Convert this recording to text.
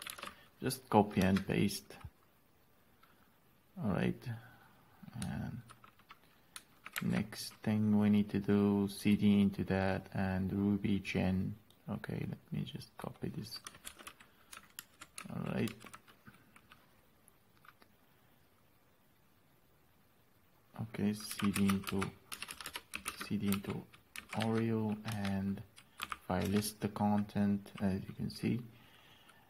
just copy and paste. All right, and next thing we need to do, cd into that and Ruby gen. Okay, let me just copy this. All right. Okay, cd into Oreo, and if I list the content, as you can see,